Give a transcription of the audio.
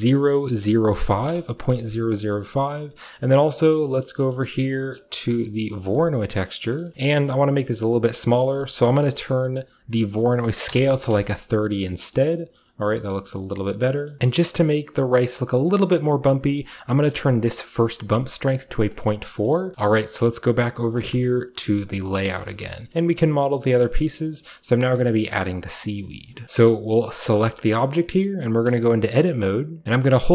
0.005, a 0.005. And then also let's go over here to the Voronoi texture, and I want to make this a little bit smaller, so I'm going to turn the Voronoi scale to like a 30 instead. All right, that looks a little bit better. And just to make the rice look a little bit more bumpy, I'm going to turn this first bump strength to a 0.4. All right, so let's go back over here to the layout again, and we can model the other pieces. So I'm now going to be adding the seaweed. So we'll select the object here, and we're going to go into edit mode, and I'm going to hold